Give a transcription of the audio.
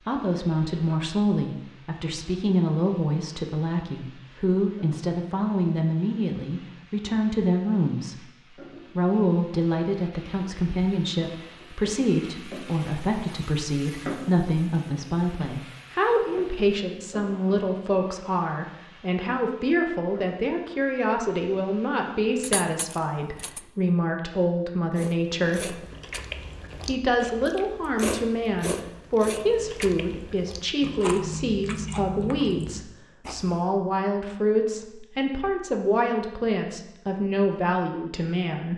Athos mounted more slowly, after speaking in a low voice to the lackey, who, instead of following them immediately, returned to their rooms. Raoul, delighted at the Count's companionship, perceived, or affected to perceive, nothing of this byplay. How impatient some little folks are, and how fearful that their curiosity will not be satisfied, remarked Old Mother Nature. He does little harm to man, for his food is chiefly seeds of weeds, small wild fruits, and parts of wild plants of no value to man.